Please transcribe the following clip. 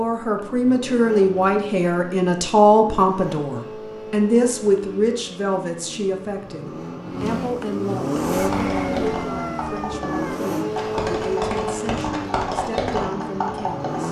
or her prematurely white hair in a tall pompadour, and this with rich velvets she affected, ample and long, French marquis of the 18th century, stepped down from the canvas.